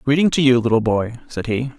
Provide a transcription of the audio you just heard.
"Greeting to you, little boy," said he.